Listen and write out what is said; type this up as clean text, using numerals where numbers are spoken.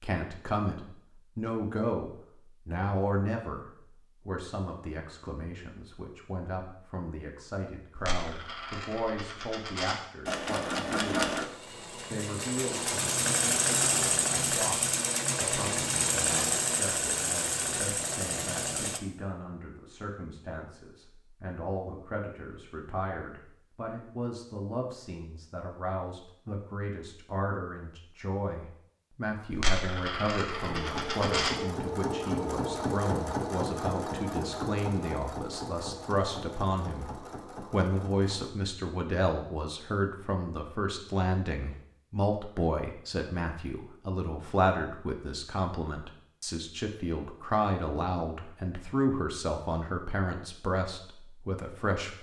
can't come it, no go, now or never, were some of the exclamations which went up from the excited crowd. The boys told the actors what to do. They revealed that could be done under the circumstances, and all the creditors retired. But it was the love scenes that aroused the greatest ardor and joy. Matthew, having recovered from the flutter into which he was thrown, was about to disclaim the office thus thrust upon him, when the voice of Mr. Waddell was heard from the first landing. "Maltboy," said Matthew, a little flattered with this compliment. Mrs. Chitfield cried aloud, and threw herself on her parent's breast with a fresh